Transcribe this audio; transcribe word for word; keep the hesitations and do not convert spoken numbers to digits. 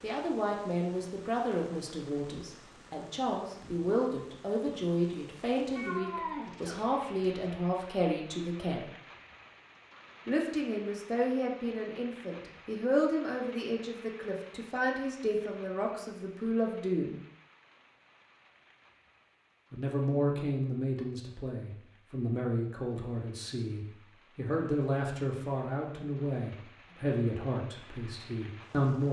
The other white man was the brother of Mister Waters, and Charles, bewildered, overjoyed, yet faint and weak, was half led and half carried to the camp. Lifting him as though he had been an infant, he hurled him over the edge of the cliff to find his death on the rocks of the Pool of Doom. But never more came the maidens to play from the merry, cold-hearted sea. He heard their laughter far out and away, heavy at heart paced he. Found more